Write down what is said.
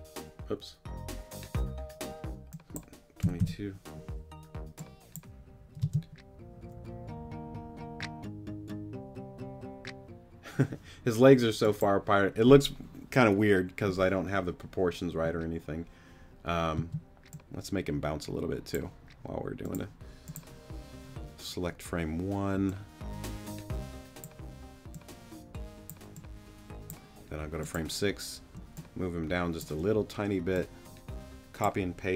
Oops. 22. His legs are so far apart. It looks kind of weird because I don't have the proportions right or anything. Let's make him bounce a little bit too while we're doing it. Select frame 1. Then I'll go to frame 6. Move him down just a little tiny bit. Copy and paste.